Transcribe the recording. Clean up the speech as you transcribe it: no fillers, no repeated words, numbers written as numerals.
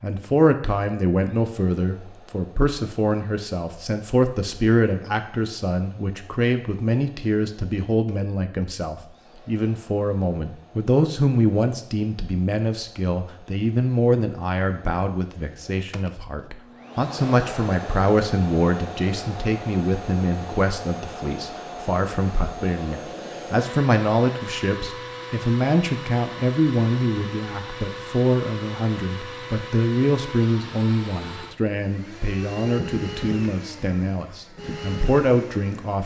And for a time they went no further, for Persephone herself sent forth the spirit of Actor's son, which craved with many tears to behold men like himself, even for a moment. With those whom we once deemed to be men of skill, they even more than I are bowed with vexation of heart. Not so much for my prowess in war did Jason take me with him in quest of the fleece, far from Parthenia. As for my knowledge of ships, if a man should count every one he would lack but 4 of 100. But the real spring's only one. Strand paid honor to the tomb of Sthenelus, and poured out drink off